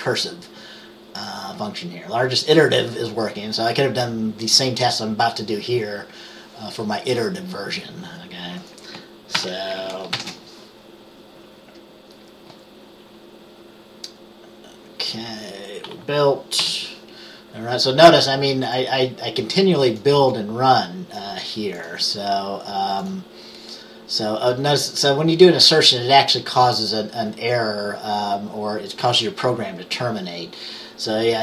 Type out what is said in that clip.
cursive function here. Largest iterative is working, so I could have done the same test I'm about to do here for my iterative version. Okay, so built. All right, so notice, I mean, I continually build and run here. So notice, so when you do an assertion, it actually causes an error, or it causes your program to terminate. So yeah.